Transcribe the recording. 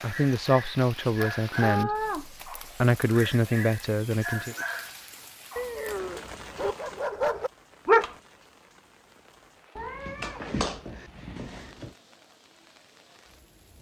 I think the soft snow trouble is at an end, and I could wish nothing better than a continue.